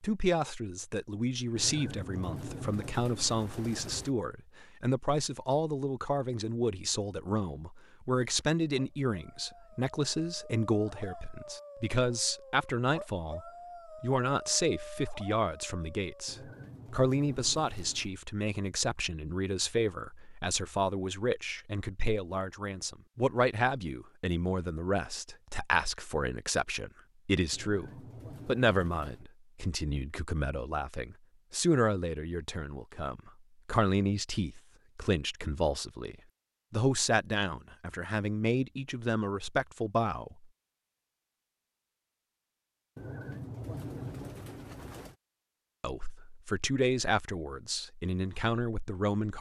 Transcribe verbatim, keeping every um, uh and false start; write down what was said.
two piastres that Luigi received every month from the Count of San Felice's steward, and the price of all the little carvings in wood he sold at Rome, were expended in earrings, necklaces, and gold hairpins. Because, after nightfall, you are not safe fifty yards from the gates. Carlini besought his chief to make an exception in Rita's favor, as her father was rich and could pay a large ransom. What right have you, any more than the rest, to ask for an exception? It is true. But never mind, continued Cucumetto, laughing. Sooner or later your turn will come. Carlini's teeth clenched convulsively. The host sat down, after having made each of them a respectful bow. Oath. For two days afterwards, in an encounter with the Roman